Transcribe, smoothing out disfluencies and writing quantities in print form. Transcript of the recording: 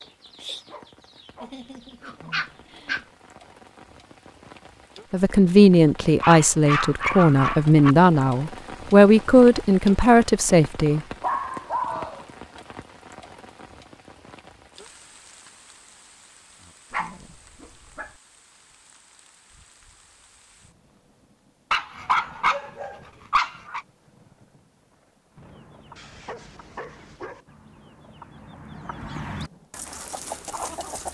Of a conveniently isolated corner of Mindanao, where we could, in comparative safety,